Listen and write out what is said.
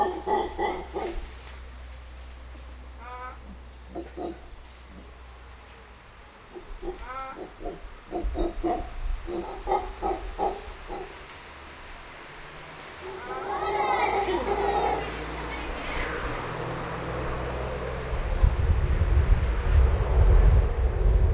(no speech)